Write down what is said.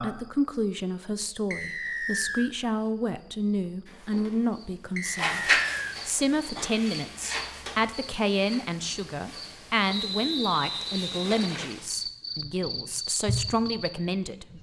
At the conclusion of her story, the screech owl wept anew and would not be consoled. Simmer for 10 minutes. Add the cayenne and sugar, and when liked, a little lemon juice. Gills, so strongly recommended.